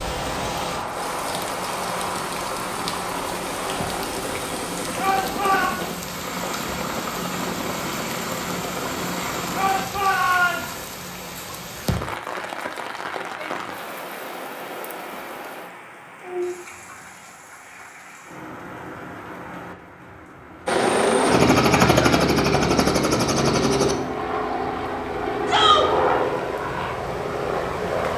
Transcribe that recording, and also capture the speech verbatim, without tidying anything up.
(no speech)